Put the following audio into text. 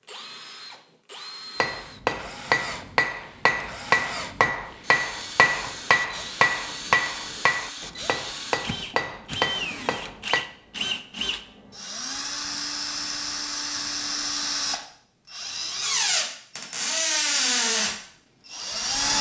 (no speech)